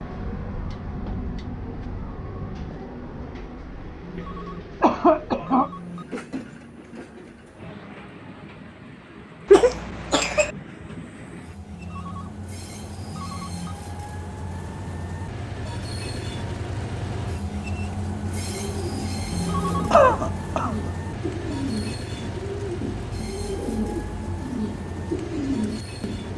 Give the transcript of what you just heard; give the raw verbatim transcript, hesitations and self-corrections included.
(no speech)